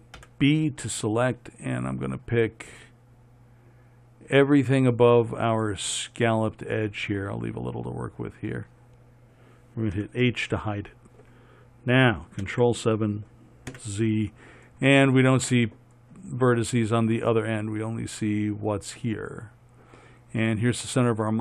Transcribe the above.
B to select, and I'm going to pick everything above our scalloped edge here. I'll leave a little to work with here. We're going to hit H to hide it. Now, Control 7, Z, and we don't see vertices on the other end. We only see what's here. And here's the center of our